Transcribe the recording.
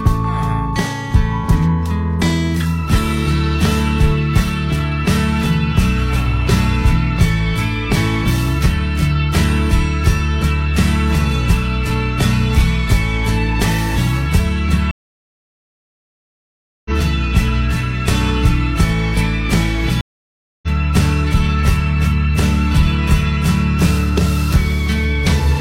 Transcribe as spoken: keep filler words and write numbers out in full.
(no speech)